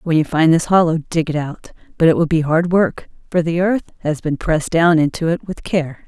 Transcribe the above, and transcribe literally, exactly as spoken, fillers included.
When you find this hollow, dig it out, but it will be hard work, for the earth has been pressed down into it with care.